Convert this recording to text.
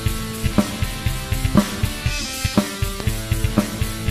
(no speech)